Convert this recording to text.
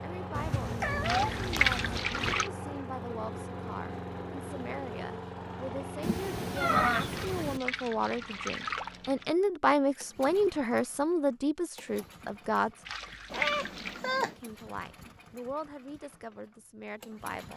Read Bible and seen by the well of Sychar in Samaria, where the Savior began asking a woman for water to drink, and ended by explaining to her some of the deepest truths of God's came to light. The world had rediscovered the Samaritan Bible.